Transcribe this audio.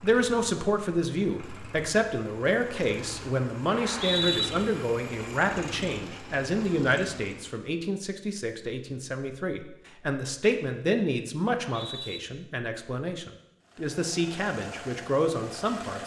There is no support for this view, except in the rare case when the money standard is undergoing a rapid change, as in the United States from 1866 to 1873, and the statement then needs much modification and explanation. It is the sea cabbage, which grows on some parts